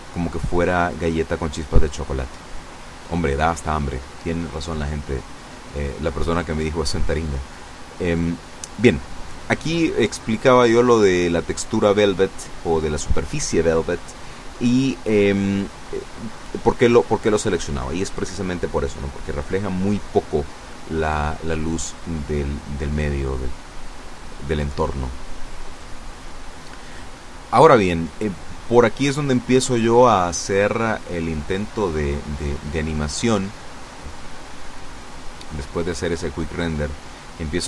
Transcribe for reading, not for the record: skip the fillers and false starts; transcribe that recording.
como que fuera galleta con chispas de chocolate. Hombre, da hasta hambre. Tiene razón la gente, la persona que me dijo eso en Taringa. Bien, aquí explicaba yo lo de la textura velvet o de la superficie velvet y ¿por qué lo seleccionaba? Y es precisamente por eso, ¿no? Porque refleja muy poco la luz del medio, del entorno. Ahora bien, por aquí es donde empiezo yo a hacer el intento de animación. Después de hacer ese quick render, empiezo